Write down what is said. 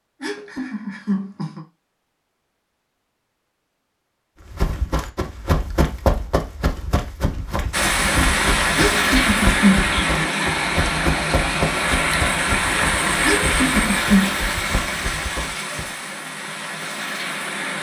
(no speech)